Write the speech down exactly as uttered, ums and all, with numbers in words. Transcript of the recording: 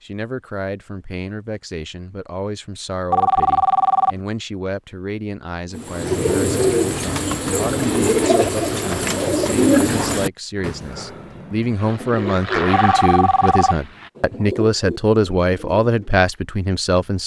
She never cried from pain or vexation, but always from sorrow or pity. And when she wept, her radiant eyes acquired an irresistible charm. Autumn gave herself up to hunting with the same business-like seriousness, leaving home for a month or even two with his hunt. Nicholas had told his wife all that had passed between himself and